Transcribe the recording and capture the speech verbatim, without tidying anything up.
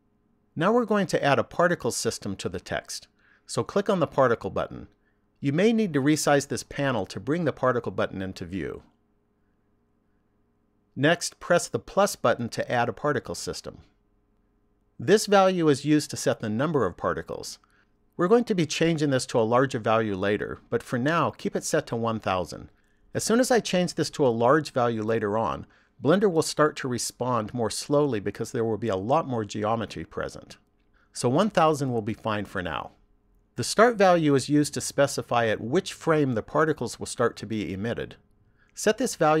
Now we're going to add a particle system to the text. So click on the particle button. You may need to resize this panel to bring the particle button into view. Next, press the plus button to add a particle system. This value is used to set the number of particles. We're going to be changing this to a larger value later, but for now, keep it set to one thousand. As soon as I change this to a large value later on, Blender will start to respond more slowly because there will be a lot more geometry present. So one thousand will be fine for now. The start value is used to specify at which frame the particles will start to be emitted. Set this value